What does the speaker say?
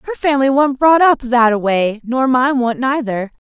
Her family wa'n't brought up that-a-way, nor mine wa'n't neither.